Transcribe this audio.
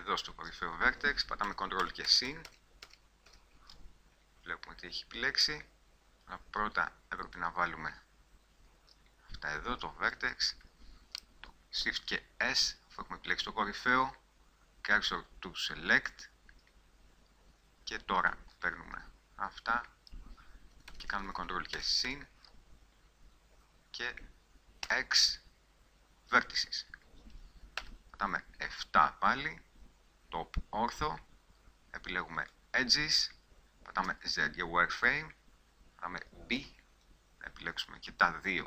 Εδώ στο κορυφαίο Vertex πατάμε Ctrl και Συν. Βλέπουμε τι έχει επιλέξει. Αλλά πρώτα έπρεπε να βάλουμε αυτά εδώ, το Vertex, το Shift και S, αφού έχουμε επιλέξει το κορυφαίο, Cursor to Select, και τώρα παίρνουμε αυτά και κάνουμε Ctrl και Συν και X Vertices. Πατάμε 7 πάλι, Top Ortho, επιλέγουμε Edges, πατάμε Z για Wireframe, πατάμε B, να επιλέξουμε και τα δύο